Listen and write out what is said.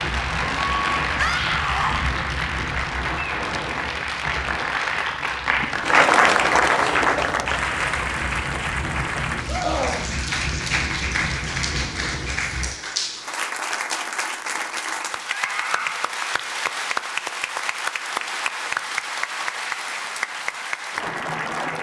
(no speech)